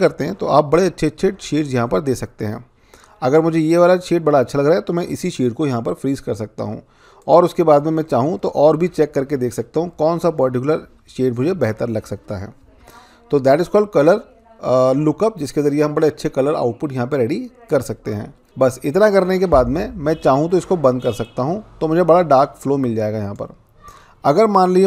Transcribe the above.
करते हैं तो आप बड़े अच्छे अच्छे शेड्स यहाँ पर दे सकते हैं। अगर मुझे ये वाला शेड बड़ा अच्छा लग रहा है तो मैं इसी शेड को यहाँ पर फ्रीज कर सकता हूँ और उसके बाद में मैं चाहूँ तो और भी चेक करके देख सकता हूँ कौन सा पर्टिकुलर शेड मुझे बेहतर लग सकता है। तो that is called colour lookup, जिसके ज़रिए हम बड़े अच्छे कलर आउटपुट यहाँ पर रेडी कर सकते हैं। बस इतना करने के बाद में मैं चाहूँ तो इसको बंद कर सकता हूँ, तो मुझे बड़ा डार्क फ्लो मिल जाएगा यहाँ पर। अगर मान लीजिए